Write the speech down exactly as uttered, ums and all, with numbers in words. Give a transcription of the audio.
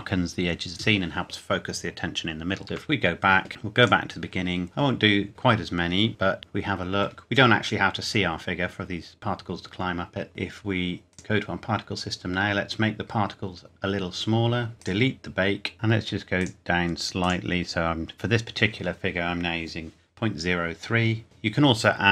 darkens the edges of the scene and helps focus the attention in the middle. So if we go back, we'll go back to the beginning. I won't do quite as many, but we have a look. We don't actually have to see our figure for these particles to climb up it. If we go to our particle system now, let's make the particles a little smaller, delete the bake, and let's just go down slightly. So I'm, for this particular figure, I'm now using zero point zero three. You can also add